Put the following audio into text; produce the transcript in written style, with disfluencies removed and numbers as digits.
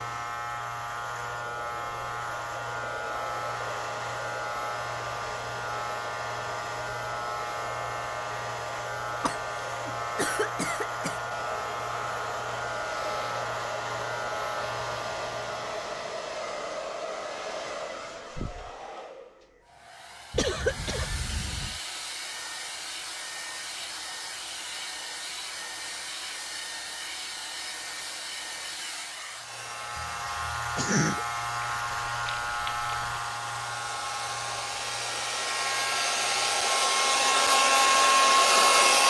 (no speech)